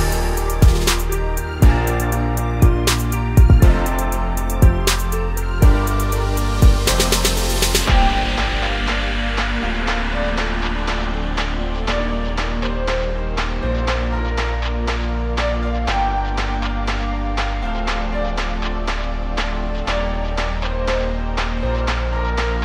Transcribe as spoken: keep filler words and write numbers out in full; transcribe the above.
(no speech)